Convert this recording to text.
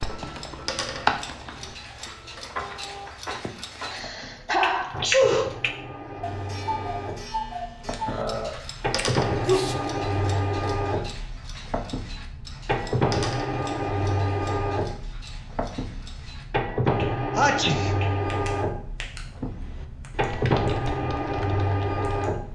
(no speech)